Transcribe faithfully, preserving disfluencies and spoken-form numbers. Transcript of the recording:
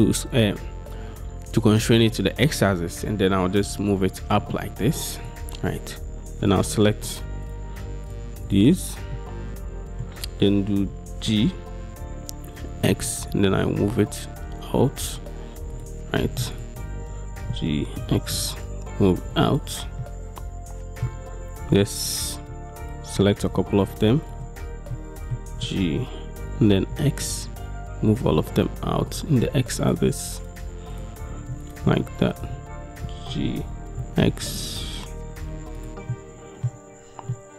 uh, to constrain it to the x-axis, and then I'll just move it up like this, right? Then I'll select these, then do G, X, and then I move it out, right? G, X, move out. Let's select a couple of them, G, and then X, move all of them out in the x-axis like that, G, X.